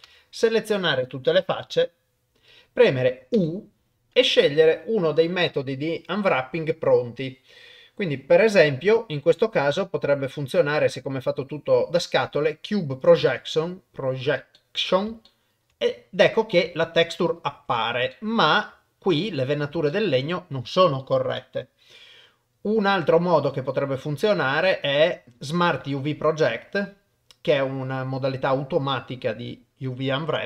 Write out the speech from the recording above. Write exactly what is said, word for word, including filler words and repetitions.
selezionare tutte le facce, premere U e scegliere uno dei metodi di unwrapping pronti. Quindi per esempio in questo caso potrebbe funzionare, siccome è fatto tutto da scatole, Cube Projection, projection ed ecco che la texture appare, ma qui le venature del legno non sono corrette. Un altro modo che potrebbe funzionare è Smart U V Project, che è una modalità automatica di U V Unwrap,